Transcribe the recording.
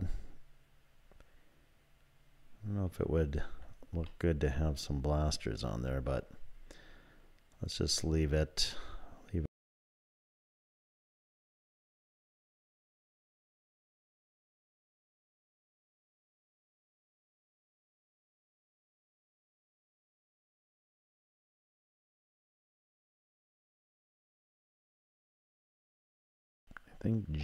don't know if it would look good to have some blasters on there, but let's just leave it. I think